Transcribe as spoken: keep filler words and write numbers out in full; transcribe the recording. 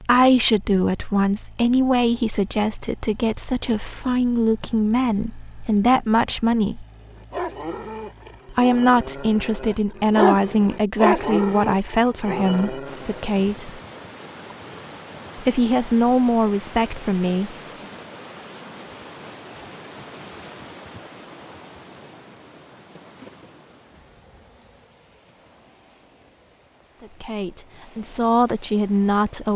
I should do at once any way he suggested to get such a fine-looking man and that much money. "I am not interested in analyzing exactly what I felt for him," said Kate. "If he has no more respect for me, said Kate, and saw that she had not a